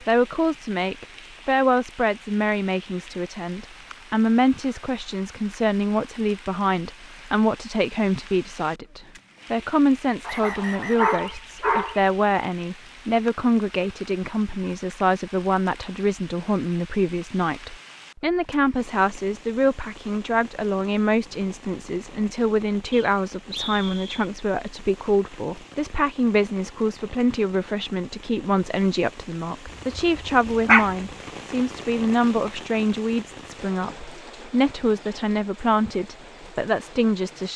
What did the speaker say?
There were calls to make, farewell spreads and merry-makings to attend, and momentous questions concerning what to leave behind and what to take home to be decided. Their common sense told them that real ghosts, if there were any, never congregated in companies the size of the one that had risen to haunt them the previous night. In the campus houses, the real packing dragged along in most instances until within 2 hours of the time when the trunks were to be called for. This packing business calls for plenty of refreshment to keep one's energy up to the mark. The chief trouble with mine seems to be the number of strange weeds that spring up, nettles that I never planted, but that sting just as